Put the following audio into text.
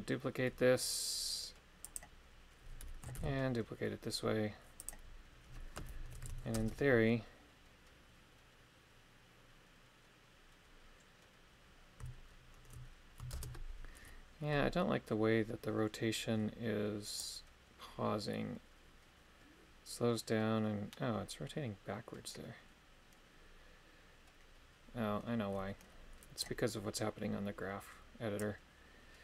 duplicate this and duplicate it this way. And in theory, yeah, I don't like the way that the rotation is pausing. Slows down and, oh, it's rotating backwards there. Oh, I know why. It's because of what's happening on the graph editor.